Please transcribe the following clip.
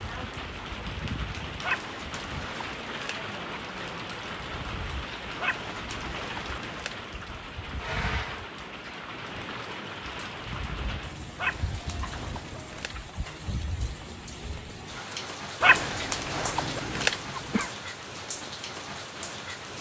(no speech)